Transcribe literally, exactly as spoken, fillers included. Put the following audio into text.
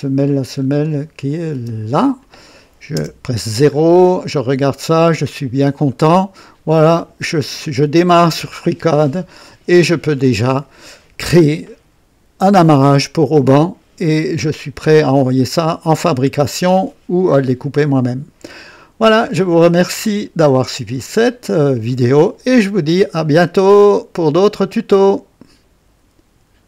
femelle, la semelle qui est là. Je presse zéro, je regarde ça, je suis bien content. Voilà, je, je démarre sur FreeCAD et je peux déjà créer un amarrage pour auban et je suis prêt à envoyer ça en fabrication ou à le découper moi-même. Voilà, je vous remercie d'avoir suivi cette vidéo et je vous dis à bientôt pour d'autres tutos.